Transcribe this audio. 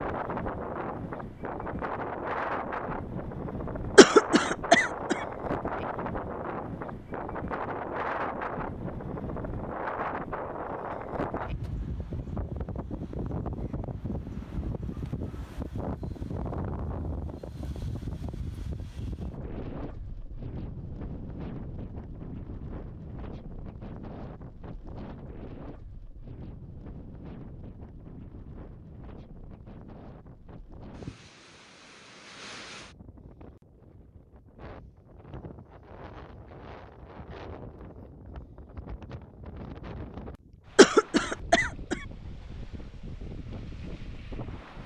(no speech)